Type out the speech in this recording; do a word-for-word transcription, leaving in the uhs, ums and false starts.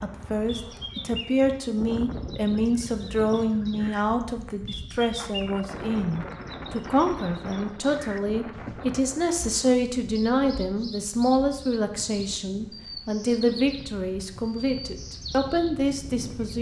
At first, it appeared to me a means of drawing me out of the distress I was in. To conquer them totally, it is necessary to deny them the smallest relaxation until the victory is completed. Open this disposition